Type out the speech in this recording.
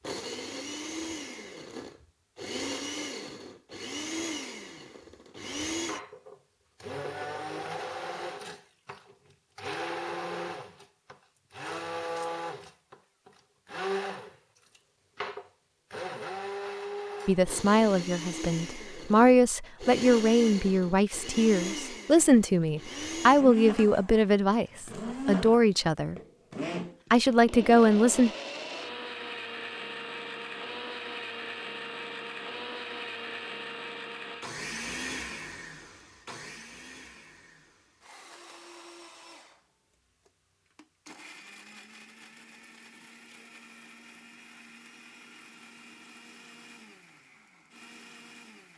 Be the smile of your husband. Marius, let your rain be your wife's tears. Listen to me. I will give you a bit of advice. Adore each other. I should like to go and listen.